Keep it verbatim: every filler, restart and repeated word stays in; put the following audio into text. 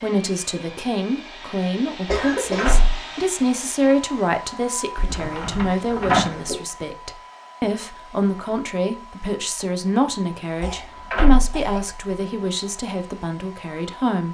When it is to the king, queen, or princes, it is necessary to write to their secretary to know their wish in this respect. If, on the contrary, the purchaser is not in a carriage, he must be asked whether he wishes to have the bundle carried home.